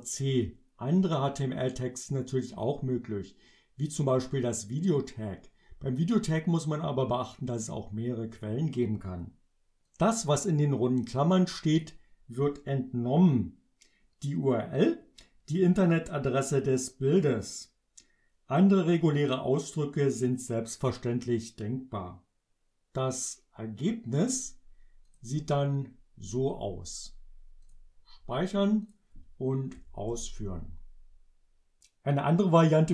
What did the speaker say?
C. Andere HTML-Tags sind natürlich auch möglich, wie zum Beispiel das Videotag. Beim Videotag muss man aber beachten, dass es auch mehrere Quellen geben kann. Das, was in den runden Klammern steht, wird entnommen. Die URL, die Internetadresse des Bildes. Andere reguläre Ausdrücke sind selbstverständlich denkbar. Das Ergebnis sieht dann so aus. Speichern und ausführen. Eine andere Variante